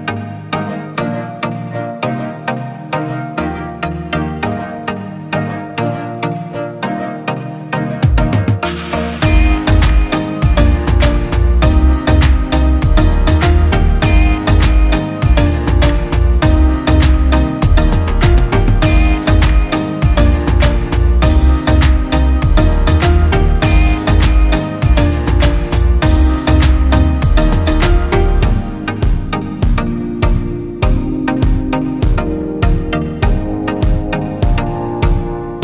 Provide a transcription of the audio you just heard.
(no speech)